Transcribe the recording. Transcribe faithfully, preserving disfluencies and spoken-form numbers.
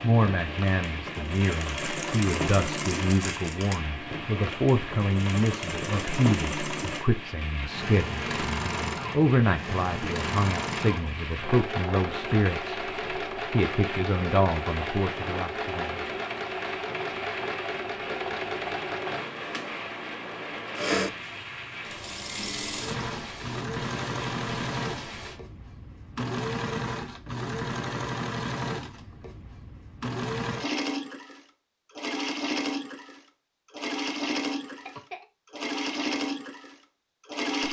More magnanimous than Nero, he would thus give musical warning of the forthcoming municipal upheaval of Quicksand's schedules. Overnight, Lively had hung out signals of approaching low spirits. He had kicked his own dog on the porch of the Roxanne.